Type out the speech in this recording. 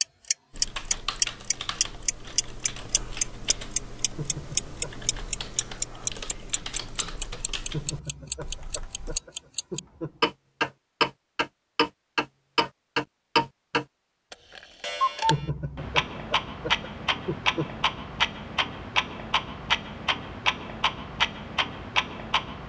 (no speech)